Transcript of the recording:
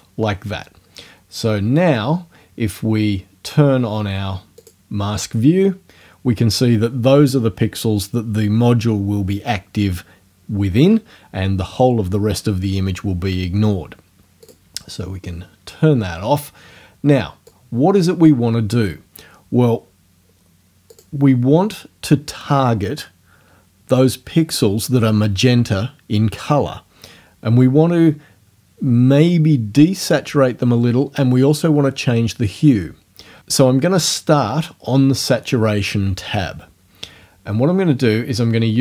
like that. So now if we turn on our mask view, we can see that those are the pixels that the module will be active within, and the whole of the rest of the image will be ignored. So we can turn that off. Now, what is it we want to do? Well, we want to target those pixels that are magenta in color, and we want to maybe desaturate them a little, and we also want to change the hue. So I'm going to start on the saturation tab, and what I'm going to do is I'm going to